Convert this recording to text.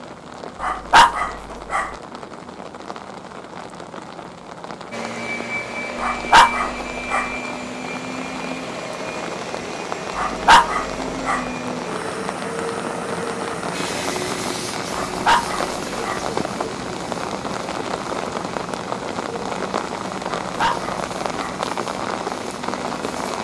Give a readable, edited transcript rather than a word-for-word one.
(no speech)